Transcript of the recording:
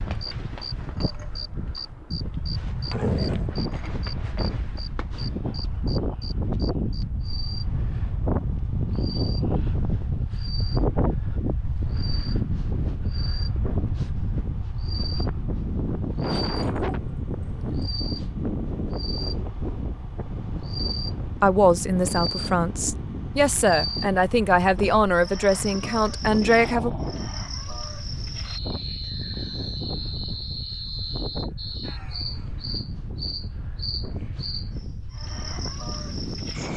I was in the south of France. Yes, sir, and I think I have the honor of addressing Count Andrea Caval...